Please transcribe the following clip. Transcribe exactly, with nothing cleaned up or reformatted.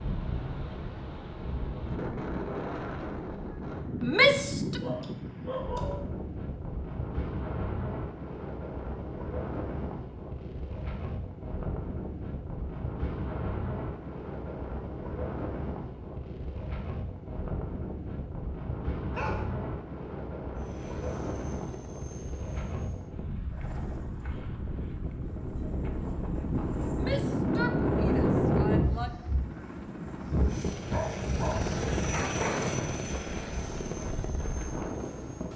Mist!